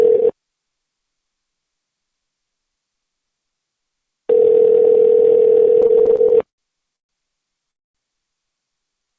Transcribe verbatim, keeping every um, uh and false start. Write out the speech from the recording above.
(no speech)